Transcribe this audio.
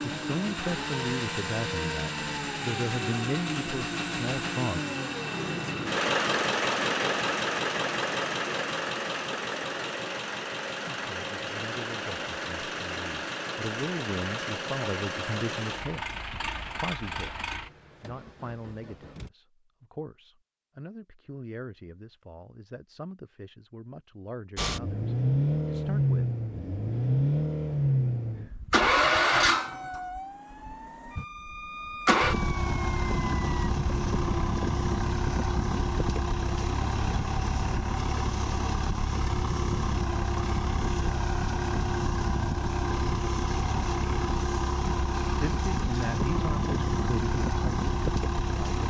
Don't trust the lyrics attacking that. There have been many little small frogs. But a whirlwind is thought of as the condition of chaos, quasi-chaos, not final negativeness, of course. Another peculiarity of this fall is that some of the fishes were much larger than others. To start with,